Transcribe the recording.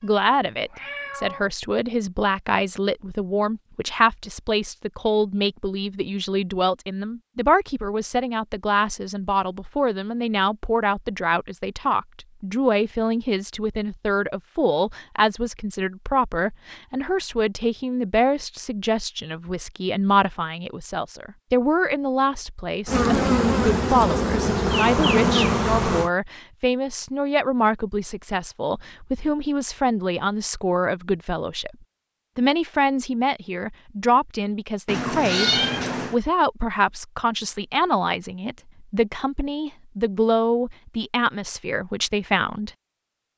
"Glad of it," said Hurstwood, his black eyes lit with a warmth which half displaced the cold make believe that usually dwelt in them. The barkeeper was setting out the glasses and bottle before them, and they now poured out the draught as they talked, Drouet filling his to within a third of full, as was considered proper, and Hurstwood taking the barest suggestion of whisky and modifying it with seltzer. There were in the last place a few good followers, neither rich nor poor, famous nor yet remarkably successful, with whom he was friendly on the score of good fellowship. The many friends he met here dropped in because they craved, without perhaps consciously analysing it, the company, the glow, the atmosphere which they found.